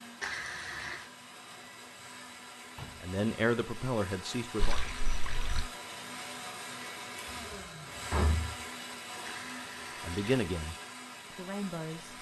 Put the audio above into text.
And then, ere the propeller had ceased revolving, and begin again. The rainbows.